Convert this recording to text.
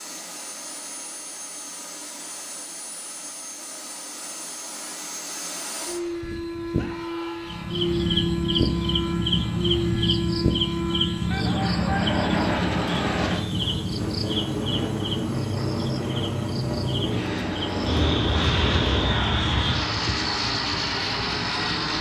(no speech)